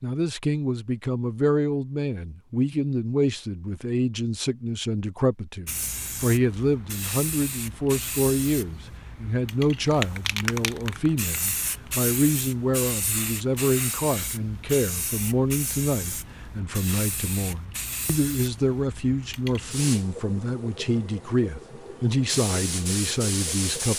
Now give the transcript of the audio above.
Now this king was become a very old man, weakened and wasted with age and sickness and decrepitude, for he had lived 180 years, and had no child, male or female, by reason whereof he was ever in cark and care from morning to night, and from night to morn. Neither is there refuge nor fleeing from that which he decreeth. And he sighed and recited these couplets.